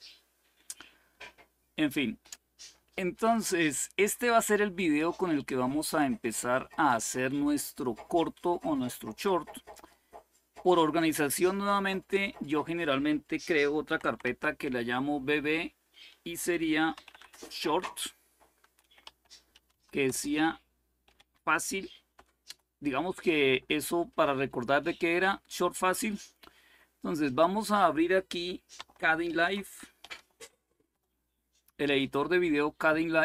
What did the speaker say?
En fin, entonces este va a ser el video con el que vamos a empezar a hacer nuestro corto o nuestro short. Por organización, nuevamente, yo generalmente creo otra carpeta que la llamo BB y sería short, que decía fácil. Digamos que eso para recordar de qué era short fácil. Entonces vamos a abrir aquí Kdenlive, el editor de video Kdenlive.